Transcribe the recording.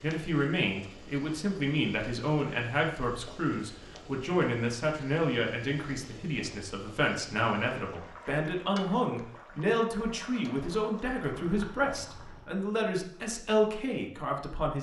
Yet if he remained, it would simply mean that his own and Hagthorpe's crews would join in the Saturnalia and increase the hideousness of events now inevitable. Bandit unhung, nailed to a tree with his own dagger through his breast, and the letters SLK carved upon his